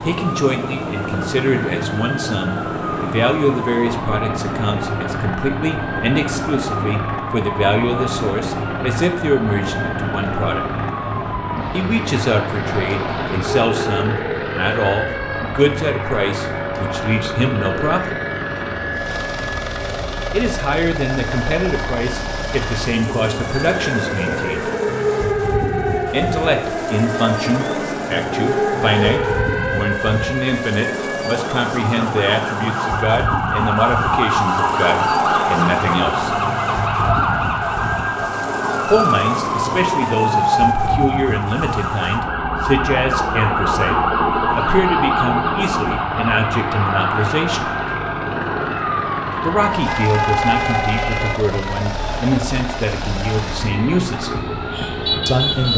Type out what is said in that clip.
Taken jointly and considered as one sum, the value of the various products accounts as completely and exclusively for the value of the source as if they were merged into one product. He reaches out for trade and sells some, not all, goods at a price which leaves him no profit. It is higher than the competitive price if the same cost of production is maintained. Intellect in function, Act 2, finite, or in function infinite, must comprehend the attributes of God and the modifications of God, and nothing else. Whole minds, especially those of some peculiar and limited kind, such as anthracite, appear to become easily an object of monopolization. The rocky field does not compete with the fertile one in the sense that it can yield the same uses. Sun and